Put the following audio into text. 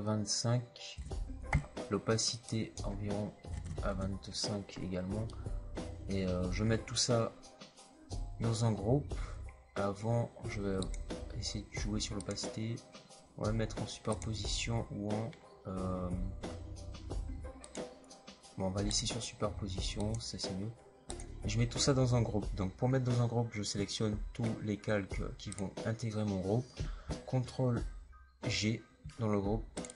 25, l'opacité environ à 25 également, et je vais mettre tout ça dans un groupe. Avant, je vais essayer de jouer sur l'opacité. On va mettre en superposition ou en bon, on va laisser sur superposition, ça c'est mieux. Je mets tout ça dans un groupe. Donc pour mettre dans un groupe, je sélectionne tous les calques qui vont intégrer mon groupe. CTRL G dans le groupe